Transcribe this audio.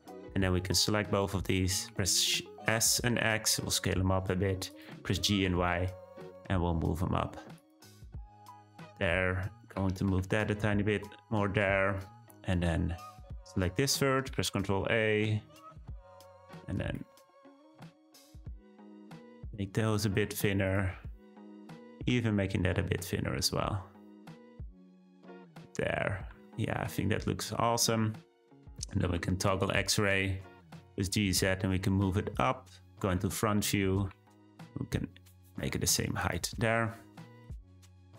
And then we can select both of these, press S and X, we'll scale them up a bit, press G and Y, and we'll move them up. There, going to move that a tiny bit more there, and then select this third, press Ctrl A, and then make those a bit thinner, even making that a bit thinner as well. There, yeah, I think that looks awesome. And then we can toggle X-ray with GZ and we can move it up, go into front view. We can make it the same height there.